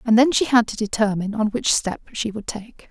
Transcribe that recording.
and then she had to determine on which step she would take.